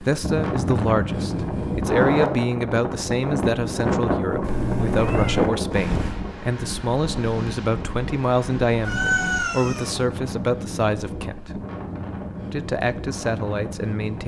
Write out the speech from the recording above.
Vesta is the largest, its area being about the same as that of Central Europe, without Russia or Spain, and the smallest known is about 20 miles in diameter, or with a surface about the size of Kent. To act as satellites and maintain